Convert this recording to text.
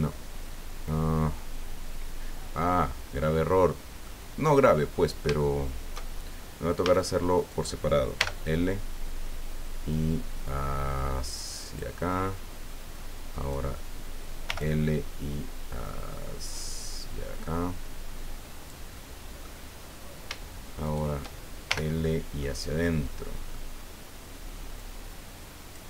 No. Grave error. No grave pues, pero me va a tocar hacerlo por separado. L y hacia acá. Ahora L y hacia acá. Ahora L y hacia adentro.